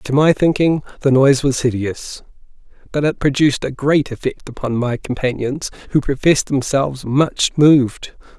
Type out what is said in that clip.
To my thinking, the noise was hideous, but it produced a great effect upon my companions, who professed themselves much moved